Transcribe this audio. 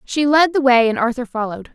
She led the way and Arthur followed.